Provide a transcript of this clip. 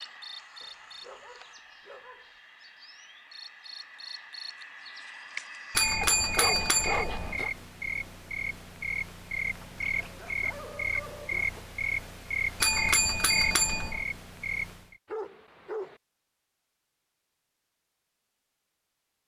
(no speech)